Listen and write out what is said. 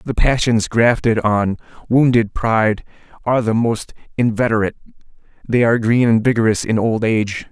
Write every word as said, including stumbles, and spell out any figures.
The passions grafted on wounded pride are the most inveterate. They are green and vigorous in old age,